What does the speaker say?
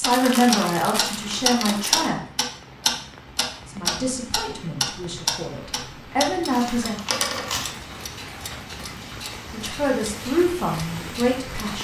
I remember I asked you to share my triumph. It's my disappointment, we shall call it, ever now presented, which furthers through fun with great passion.